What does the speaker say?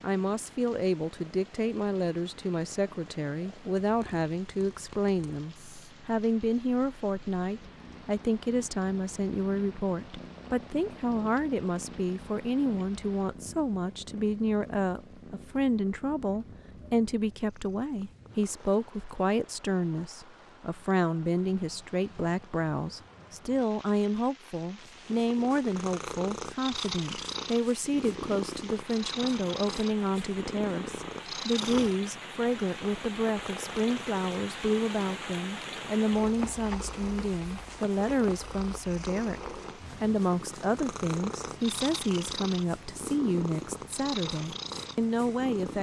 I must feel able to dictate my letters to my secretary without having to explain them. Having been here a fortnight, I think it is time I sent you a report. But think how hard it must be for anyone to want so much to be near a friend in trouble and to be kept away. He spoke with quiet sternness, a frown bending his straight black brows. Still, I am hopeful, nay, more than hopeful, confident. They were seated close to the French window opening onto the terrace. The breeze, fragrant with the breath of spring flowers, blew about them, and the morning sun streamed in. The letter is from Sir Derek, and amongst other things, he says he is coming up to see you next Saturday. In no way affecting